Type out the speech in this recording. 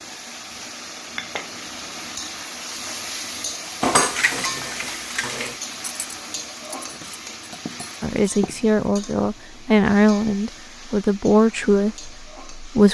Is a Sierra Orville, an island where the Boer truth was